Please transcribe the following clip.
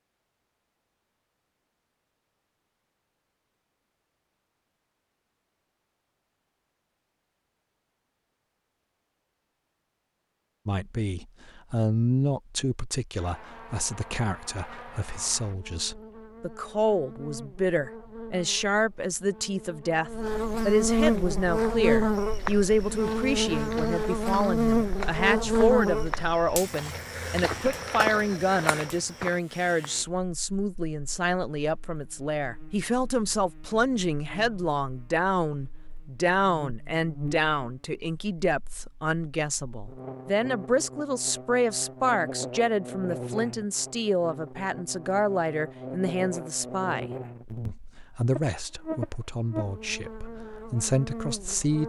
Might be, and not too particular as to the character of his soldiers. The cold was bitter, as sharp as the teeth of death, but his head was now clear. He was able to appreciate what had befallen him. A hatch forward of the tower opened, and a quick-firing gun on a disappearing carriage swung smoothly and silently up from its lair. He felt himself plunging headlong down, down and down to inky depths unguessable. Then a brisk little spray of sparks jetted from the flint and steel of a patent cigar lighter in the hands of the spy. And the rest were put on board ship and sent across the sea